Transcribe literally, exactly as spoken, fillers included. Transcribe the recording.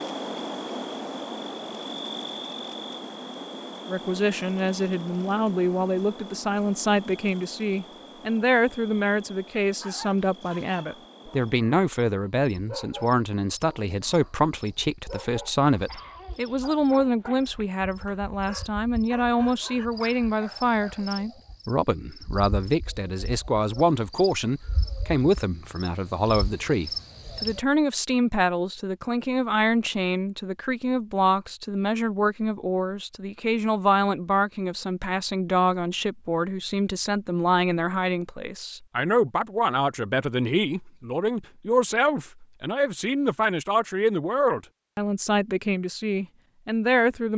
requisition, as it had been loudly while they looked at the silent sight they came to see, and there, through the merits of a case as summed up by the abbot. There had been no further rebellion, since Warrenton and Stuteley had so promptly checked the first sign of it. It was little more than a glimpse we had of her that last time, and yet I almost see her waiting by the fire tonight. Robin, rather vexed at his esquire's want of caution, came with him from out of the hollow of the tree. To the turning of steam paddles, to the clinking of iron chain, to the creaking of blocks, to the measured working of oars, to the occasional violent barking of some passing dog on shipboard who seemed to scent them lying in their hiding place. I know but one archer better than he, Loring, yourself, and I have seen the finest archery in the world. Silent sight they came to see, and there, through the